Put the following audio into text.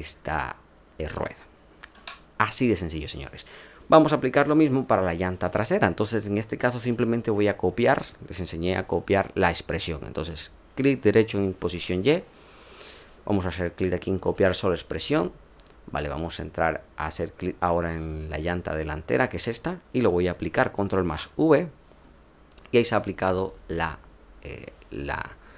esta rueda. Así de sencillo, señores. Vamos a aplicar lo mismo para la llanta trasera. Entonces, en este caso simplemente voy a copiar. Les enseñé a copiar la expresión. Entonces, clic derecho en posición Y. Vamos a hacer clic aquí en copiar solo expresión. Vale, vamos a entrar a hacer clic ahora en la llanta delantera, que es esta. Y lo voy a aplicar, control más V. Y ahí se ha aplicado la